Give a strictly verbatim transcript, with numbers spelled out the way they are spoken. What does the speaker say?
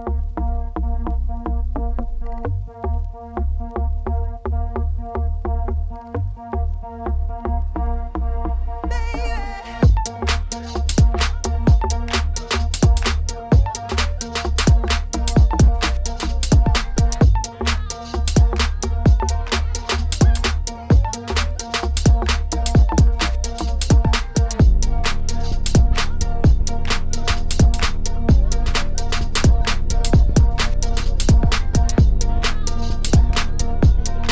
(no speech)